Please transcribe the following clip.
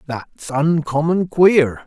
That's uncommon queer.